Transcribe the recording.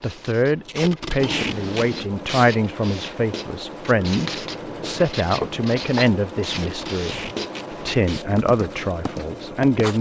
The third, impatiently waiting tidings from his faithless friends, set out to make an end of this mystery, tin, and other trifles, and gave